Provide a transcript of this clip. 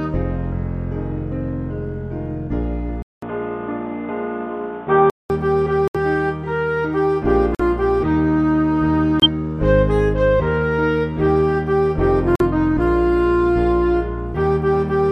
(no speech)